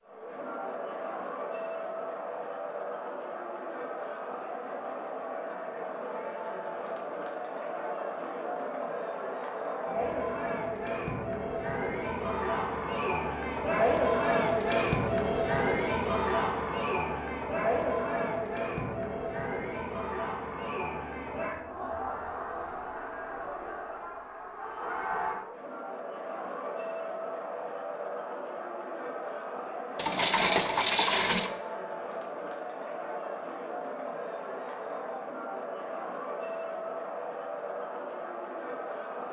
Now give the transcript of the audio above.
(no speech)